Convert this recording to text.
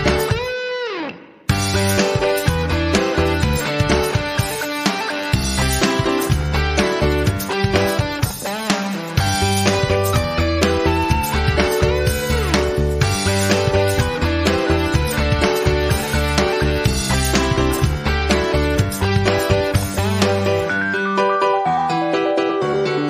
(no speech)